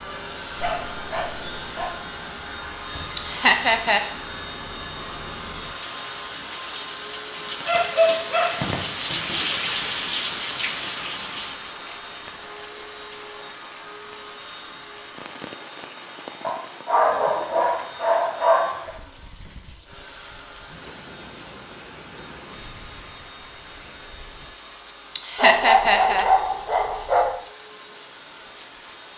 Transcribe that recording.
(no speech)